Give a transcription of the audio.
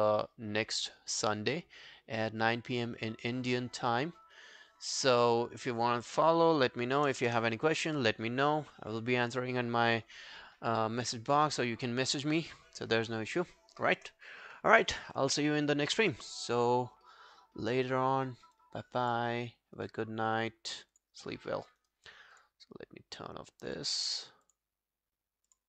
next Sunday at 9 p.m. in Indian time. So if you want to follow, let me know. If you have any question, let me know. I will be answering on my message box, so you can message me, so there's no issue. All right, I'll see you in the next stream. So later on, bye, have a good night, sleep well. So let me turn off this.